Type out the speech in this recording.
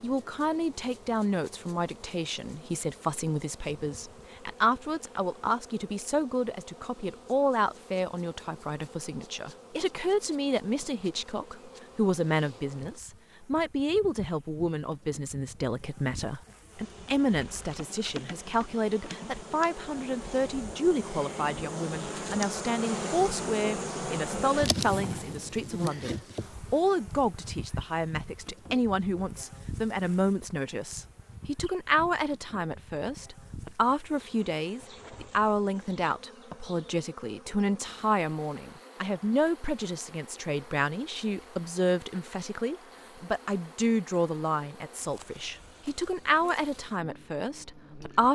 "You will kindly take down notes from my dictation," he said, fussing with his papers. "And afterwards I will ask you to be so good as to copy it all out fair on your typewriter for signature." It occurred to me that Mr. Hitchcock, who was a man of business, might be able to help a woman of business in this delicate matter. An eminent statistician has calculated that 530 duly qualified young women are now standing foursquare in a solid phalanx in the streets of London, all agog to teach the higher mathematics to anyone who wants them at a moment's notice. He took an hour at a time at first, but after a few days, the hour lengthened out, apologetically, to an entire morning. "I have no prejudice against trade brownie," she observed emphatically, "but I do draw the line at saltfish." He took an hour at a time at first, but after